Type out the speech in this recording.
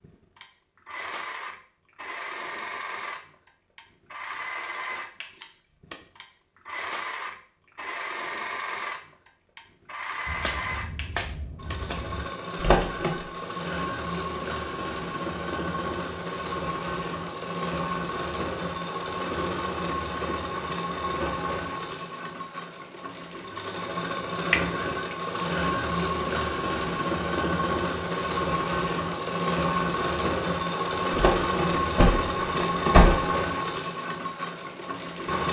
(no speech)